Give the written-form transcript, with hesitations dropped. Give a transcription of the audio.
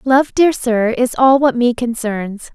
Love, dear sir, is all what me concerns.